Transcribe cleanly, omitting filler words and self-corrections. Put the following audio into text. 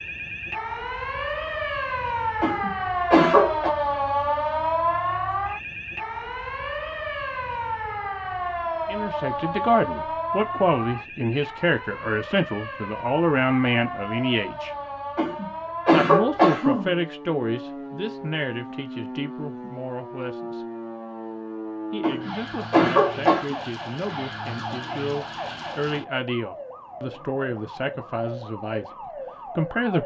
Intersected the garden. What qualities in his character are essential to the all-around man of any age? Like most of the prophetic stories, this narrative teaches deeper moral lessons. He exemplifies that which is noble in Israel's early ideal. The story of the sacrifices of Isaac. Compare the